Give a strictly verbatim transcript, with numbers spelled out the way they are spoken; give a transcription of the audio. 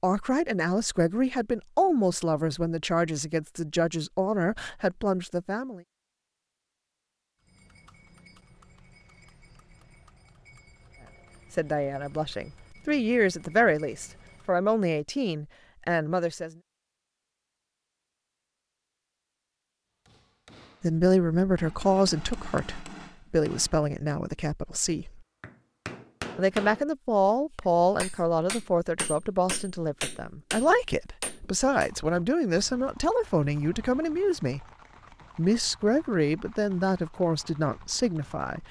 Arkwright and Alice Gregory had been almost lovers when the charges against the judge's honor had plunged the family. Said Diana, blushing. Three years at the very least, for I'm only eighteen, and Mother says... Then Billy remembered her cause and took heart. Billy was spelling it now with a capital C. When they come back in the fall, Paul and Carlotta the Fourth are to go up to Boston to live with them. I like it. Besides, when I'm doing this, I'm not telephoning you to come and amuse me. Miss Gregory, but then that, of course, did not signify.